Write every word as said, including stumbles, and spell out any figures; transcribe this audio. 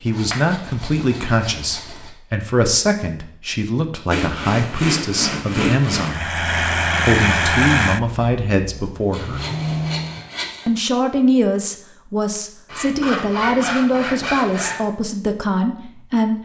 He was not completely conscious, and for a second she looked like a high priestess of the Amazon, holding two mummified heads before her. And short in years was sitting at the lattice window of his palace opposite the Khan, and